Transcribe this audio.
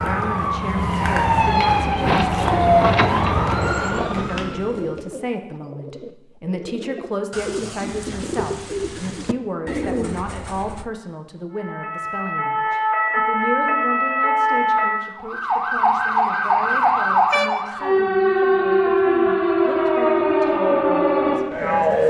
To say at the moment, and the teacher closed the exercises herself in a few words that were not at all personal to the winner of the spelling match. At the near the rumbling old stagecoach approached the crossing of borrowed clothes, and all of a sudden, looked back at the tall girls.